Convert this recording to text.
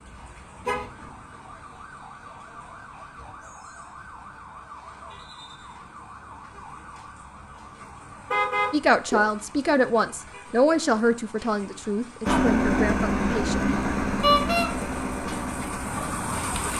Speak out, child. Speak out at once. No one shall hurt you for telling the truth, exclaimed her grandfather impatiently.